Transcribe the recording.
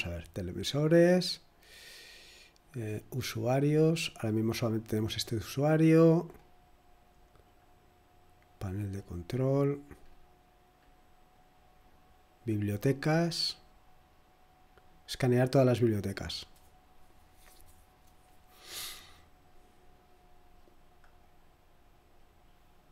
a ver, televisores, usuarios. Ahora mismo solamente tenemos este usuario. Panel de control. Bibliotecas. Escanear todas las bibliotecas.